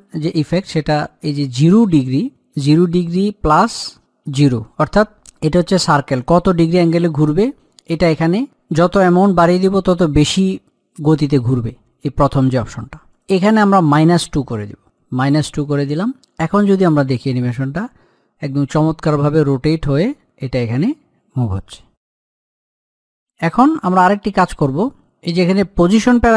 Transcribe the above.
যে ইফেক্ট সেটা এই যে 0 ডিগ্রি প্লাস 0 অর্থাৎ এটা হচ্ছে সার্কেল, কত ডিগ্রি অ্যাঙ্গেলে ঘুরবে এটা এখানে যত অ্যামাউন্ট বাড়িয়ে দিব তত বেশি গতিতে ঘুরবে এই প্রথম যে অপশনটা। এখানে আমরা -2 করে দিব, -2 করে দিলাম। এখন যদি আমরা দেখি অ্যানিমেশনটা একদম চমৎকারভাবে রোটেট হয়ে এটা এখানে মুভ হচ্ছে। এখন আমরা আরেকটি কাজ করব, এই যে এখানে পজিশন